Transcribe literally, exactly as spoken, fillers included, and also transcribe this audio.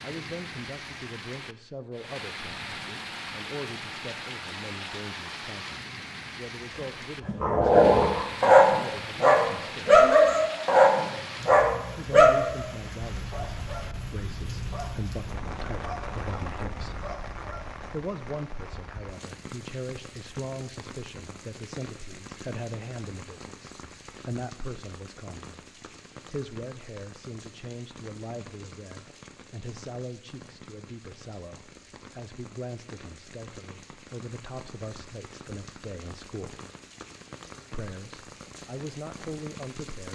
I was then conducted to the brink of several other precipices and ordered to step over many dangerous passages, where the result would have been his own instant my gallows, braces, and buckling tight the body bricks. There was one person, however, who cherished a strong suspicion that the centipedes had had a hand in the business, and that person was Conrad. His red hair seemed to change to a livelier red, and his sallow cheeks to a deeper sallow, as we glanced at him stealthily over the tops of our slates the next day in school. Prayers. I was not wholly unprepared